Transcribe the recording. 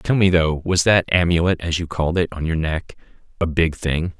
Tell me though, was that amulet, as you called it, on your neck a big thing?